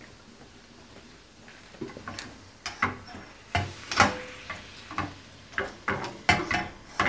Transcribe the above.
(no speech)